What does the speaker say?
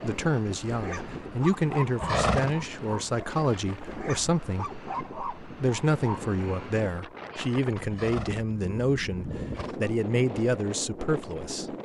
The term is young, and you can enter for Spanish or psychology or something. There's nothing for you up there. She even conveyed to him the notion that he had made the others superfluous.